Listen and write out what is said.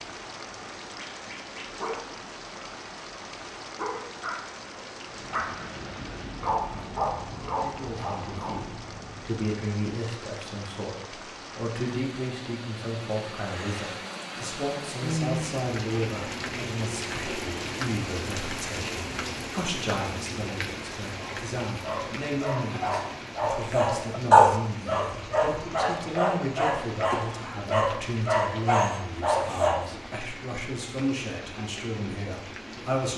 To be a dreamy list of some sort, or to deeply speaking some false kind of wisdom. The swamps on the south side of the river must evil reputation. Hush giants of the lake examine, they wonder the best that no one knows. But it seems a long rejected that to have an opportunity of learning from these powers. Ash rushes from the shed and strewn here. I was